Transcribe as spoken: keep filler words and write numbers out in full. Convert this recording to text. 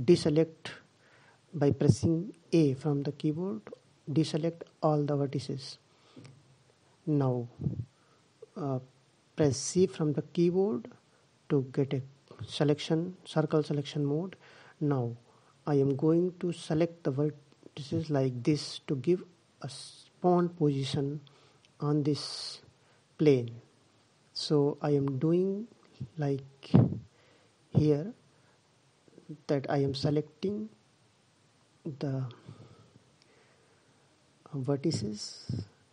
deselect by pressing A from the keyboard, deselect all the vertices. Now uh, press C from the keyboard to get a selection, circle selection mode. Now I am going to select the vertices like this to give a spawn position on this plane. So I am doing like here, that I am selecting the vertices